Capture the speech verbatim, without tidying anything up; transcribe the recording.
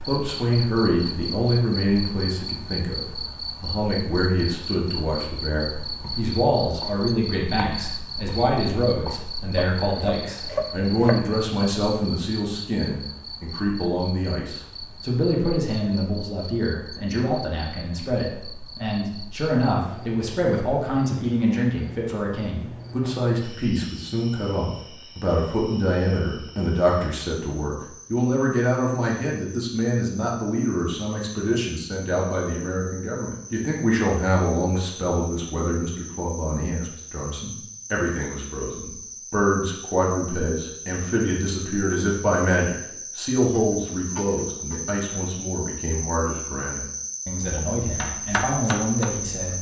Philip Swain hurried to the only remaining place he could think of, a hummock where he had stood to watch the bear. These walls are really great banks, as wide as roads, and they are called dikes. I am going to dress myself in the seal's skin and creep along the ice. So Billy put his hand in the bull's left ear and drew out the napkin and spread it. And, sure enough, it was spread with all kinds of eating and drinking fit for a king. A good-sized piece was soon cut off, about a foot in diameter, and the doctor set to work. You will never get out of my head that this man is not the leader of some expedition sent out by the American government. Do you think we shall have a long spell of this weather, Mister Clawbon? He asked Johnson. Everything was frozen. Birds, quadrupeds, amphibia disappeared as if by magic. Seal holes reclosed, and the ice once more became hard as granite. Things that annoyed him, and finally one day he said,